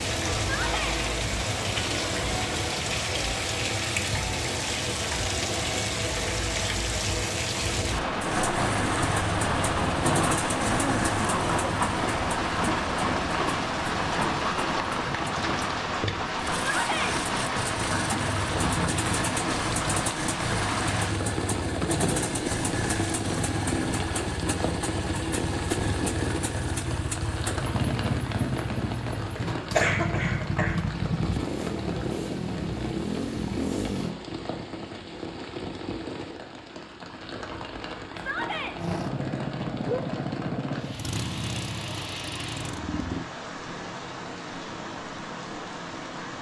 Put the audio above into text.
(no speech)